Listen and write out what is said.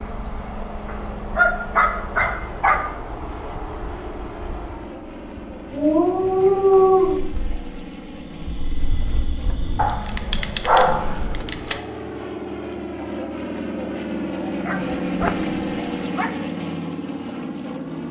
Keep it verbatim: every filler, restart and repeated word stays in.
(no speech)